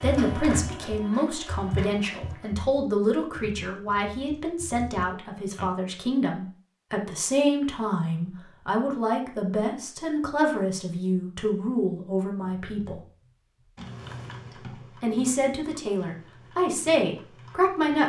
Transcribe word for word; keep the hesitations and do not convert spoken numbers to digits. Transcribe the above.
Then the prince became most confidential and told the little creature why he had been sent out of his father's kingdom. At the same time, I would like the best and cleverest of you to rule over my people. And he said to the tailor, I say, crack my nut